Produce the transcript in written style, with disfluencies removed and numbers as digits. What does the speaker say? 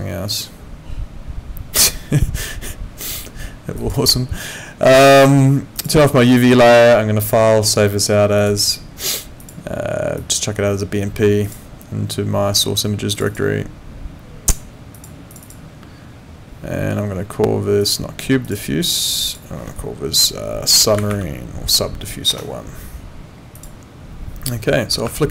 Yes. Awesome. Turn off my UV layer. I'm going to file save this out as just chuck it out as a BMP into my source images directory. And I'm going to call this not cube diffuse. I'm going to call this submarine or sub diffuser 1. Okay, so I'll flick